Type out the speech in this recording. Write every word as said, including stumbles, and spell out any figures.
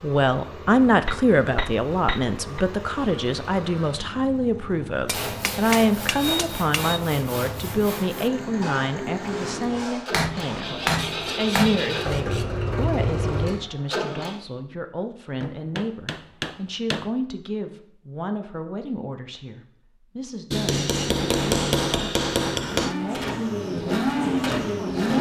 Well, I'm not clear about the allotments, but the cottages I do most highly approve of, and I am coming upon my landlord to build me eight or nine after the same plan, as near as may be. Laura is engaged to Mister Dalzell, your old friend and neighbor, and she is going to give one of her wedding orders here. Missus Dunn